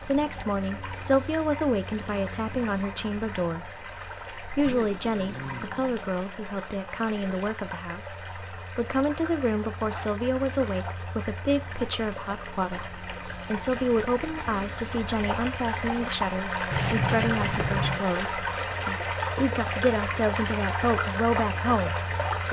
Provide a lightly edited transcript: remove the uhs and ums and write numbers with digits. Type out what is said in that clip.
The next morning, Sylvia was awakened by a tapping on her chamber door. Usually Jenny, the colored girl who helped Aunt Connie in the work of the house, would come into the room before Sylvia was awake with a big pitcher of hot water, and Sylvia would open her eyes to see Jenny unfastening the shutters and spreading out her fresh clothes. "We's got to get ourselves into that boat and row back home,"